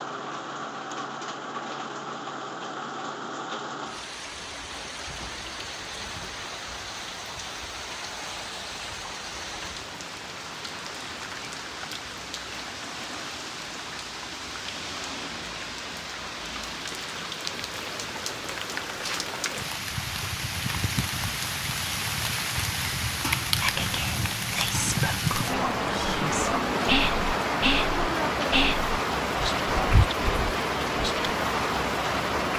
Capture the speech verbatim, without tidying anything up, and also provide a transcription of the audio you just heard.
(no speech)